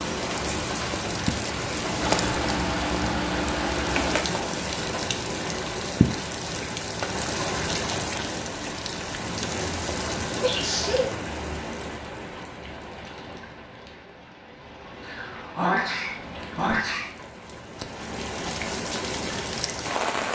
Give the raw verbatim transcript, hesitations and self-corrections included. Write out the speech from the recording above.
Art, art.